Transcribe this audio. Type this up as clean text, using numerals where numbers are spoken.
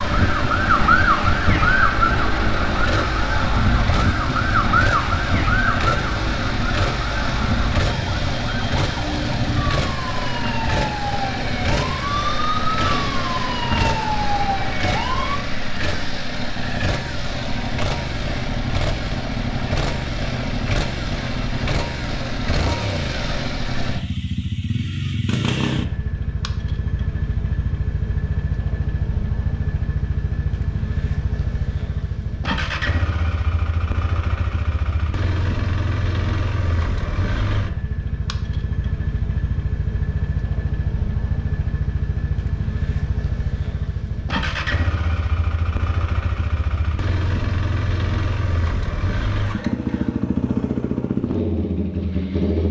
(no speech)